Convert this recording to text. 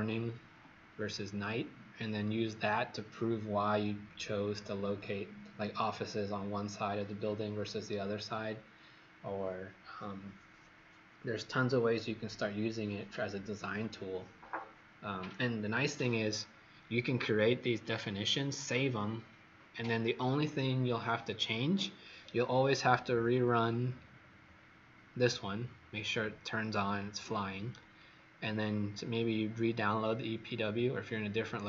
morning versus night, and then use that to prove why you chose to locate like offices on one side of the building versus the other side. Or there's tons of ways you can start using it as a design tool. And the nice thing is you can create these definitions, save them, and then the only thing you'll have to change, you'll always have to rerun this one, make sure it turns on, it's flying, and then maybe you re-download the EPW, or if you're in a different